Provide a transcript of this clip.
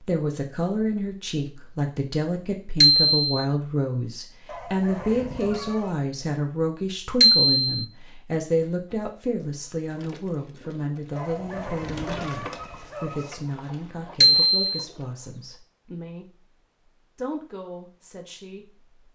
There was a color in her cheek like the delicate pink of a wild rose, and the big hazel eyes had a roguish twinkle in them as they looked out fearlessly on the world from under the little Napoleon head with its nodding cockade of locust blossoms. "May, don't go," said she.